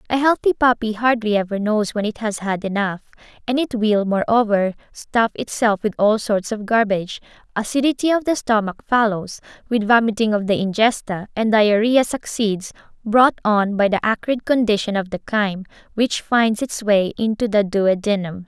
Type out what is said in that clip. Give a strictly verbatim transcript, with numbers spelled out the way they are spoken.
A healthy puppy hardly ever knows when it has had enough, and it will, moreover, stuff itself with all sorts of garbage. Acidity of the stomach follows, with vomiting of the ingesta, and diarrhea succeeds, brought on by the acrid condition of the chyme, which finds its way into the duodenum.